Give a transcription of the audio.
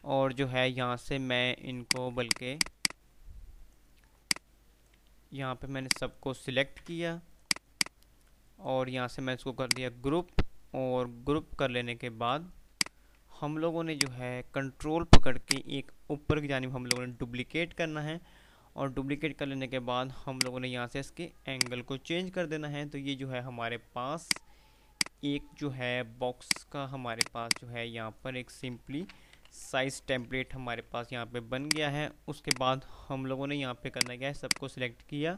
और जो है यहाँ से मैं इनको बल्कि यहाँ पे मैंने सबको सिलेक्ट किया और यहाँ से मैं इसको कर दिया ग्रुप। और ग्रुप कर लेने के बाद हम लोगों ने जो है कंट्रोल पकड़ के एक ऊपर की जानिब हम लोगों ने डुप्लिकेट करना है। और डुप्लिकेट कर लेने के बाद हम लोगों ने यहाँ से इसके एंगल को चेंज कर देना है। तो ये जो है हमारे पास एक जो है बॉक्स का हमारे पास जो है यहाँ पर एक सिंपली साइज टेम्पलेट हमारे पास यहाँ पे बन गया है। उसके बाद हम लोगों ने यहाँ पे करना क्या है, सबको सिलेक्ट किया